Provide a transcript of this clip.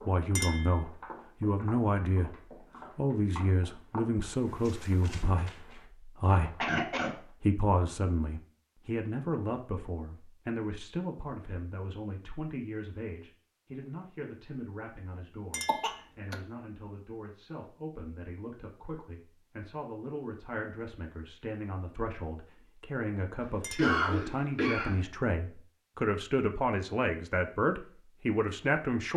Why, you don't know. You have no idea. All these years, living so close to you, He paused suddenly. He had never loved before, and there was still a part of him that was only 20 years of age. He did not hear the timid rapping on his door, and it was not until the door itself opened that he looked up quickly and saw the little retired dressmaker standing on the threshold, carrying a cup of tea on a tiny Japanese tray. Could have stood upon his legs, that bird. He would have snapped him short.